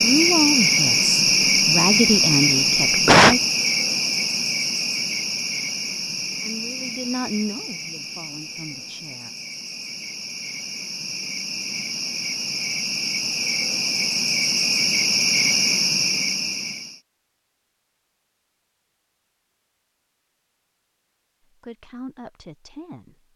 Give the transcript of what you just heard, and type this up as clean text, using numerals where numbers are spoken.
Through all of this, Raggedy Andy kept quiet and really did not know he had fallen from the chair. Could count up to 10